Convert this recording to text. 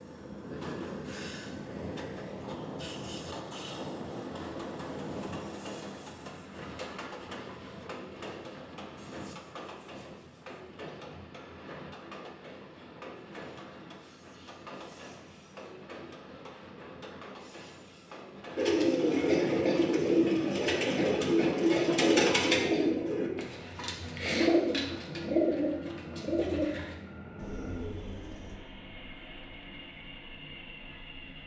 (no speech)